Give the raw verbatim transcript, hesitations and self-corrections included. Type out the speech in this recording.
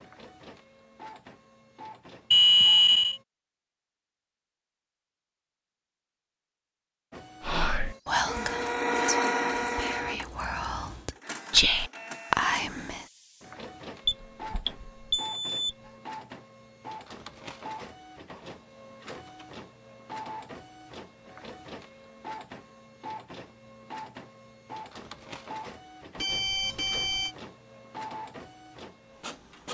(no speech)